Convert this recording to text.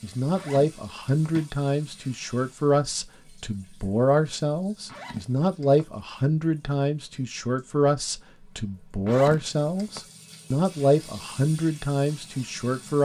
Is not life 100 times too short for us to bore ourselves? Is not life 100 times too short for us to bore ourselves? Not life 100 times too short for us?